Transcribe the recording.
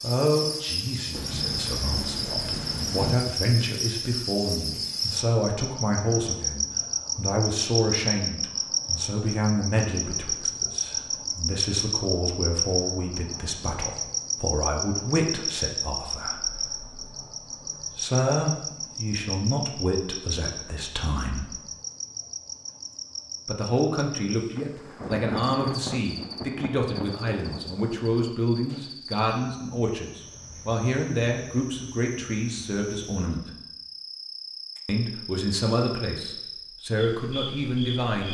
"Oh, Jesus," said Sir Lancelot, "what adventure is befallen me?" And so I took my horse again, and I was sore ashamed, and so began the medley betwixt us. And this is the cause wherefore we bid this battle. "For I would wit," said Arthur. "Sir, ye shall not wit as at this time." But the whole country looked yet like an arm of the sea, thickly dotted with islands, on which rose buildings, gardens, and orchards, while here and there groups of great trees served as ornament. Was in some other place. Sarah could not even divine